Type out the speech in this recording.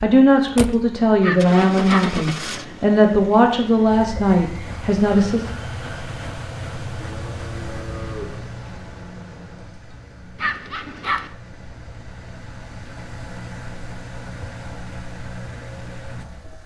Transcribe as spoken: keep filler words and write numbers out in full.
I do not scruple to tell you that I am unhappy, and that the watch of the last night has not assisted.